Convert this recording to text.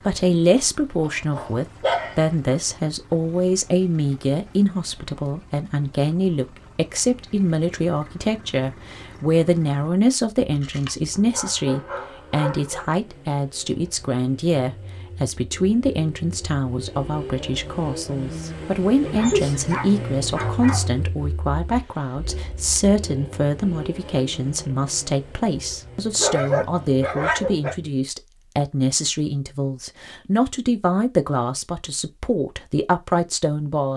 but a less proportion of width than this has always a meagre, inhospitable and ungainly look, except in military architecture, where the narrowness of the entrance is necessary, and its height adds to its grandeur, as between the entrance towers of our British castles. But when entrance and egress are constant or required by crowds, certain further modifications must take place. Walls of stone are therefore to be introduced at necessary intervals, not to divide the glass but to support the upright stone bars.